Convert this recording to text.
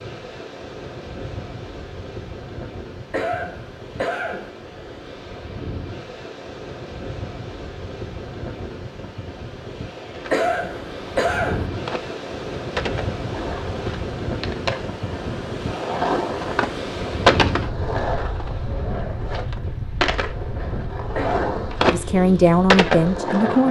Carrying down on a bench in the corner.